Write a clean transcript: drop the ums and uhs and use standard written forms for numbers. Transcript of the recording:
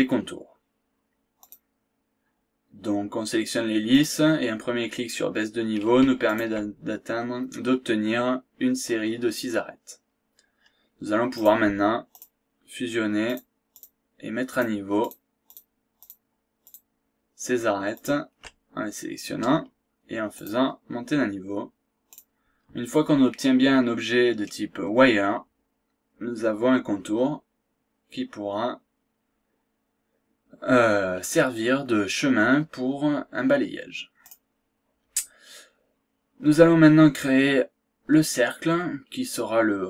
les contours. Donc on sélectionne les lisses et un premier clic sur baisse de niveau nous permet d'obtenir une série de 6 arêtes. Nous allons pouvoir maintenant fusionner et mettre à niveau ces arêtes en les sélectionnant et en faisant monter d'un niveau. Une fois qu'on obtient bien un objet de type wire, nous avons un contour qui pourra servir de chemin pour un balayage. Nous allons maintenant créer le cercle qui sera le